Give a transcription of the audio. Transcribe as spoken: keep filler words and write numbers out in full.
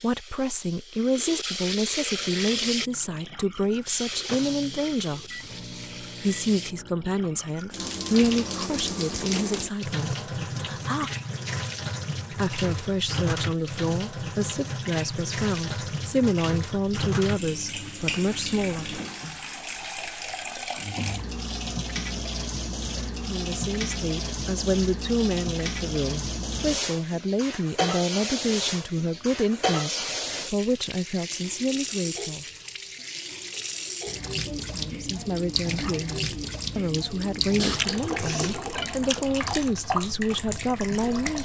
What pressing, irresistible necessity made him decide to brave such imminent danger? He seized his companion's hand, nearly crushing it in his excitement. Ah! After a fresh search on the floor, a sixth glass was found, similar in form to the others, but much smaller. In the same state as when the two men left the room, Cristel had laid me under an obligation to her good influence, for which I felt sincerely grateful. Some time since my return to England, sorrows who had reigned to mentor me, and the former dynasties which had governed my nation